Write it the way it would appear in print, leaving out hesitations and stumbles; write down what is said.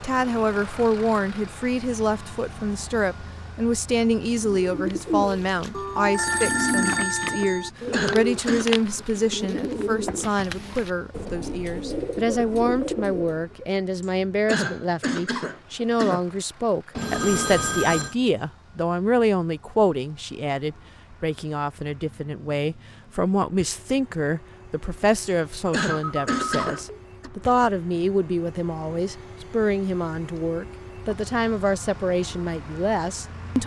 Tad, however, forewarned, had freed his left foot from the stirrup and was standing easily over his fallen mount, eyes fixed on the beast's ears, ready to resume his position at the first sign of a quiver of those ears. But as I warmed to my work, and as my embarrassment left me, she no longer spoke. At least that's the idea, though I'm really only quoting, she added, breaking off in a diffident way, from what Miss Thinker, the professor of social endeavor, says. The thought of me would be with him always, spurring him on to work. But the time of our separation might be less.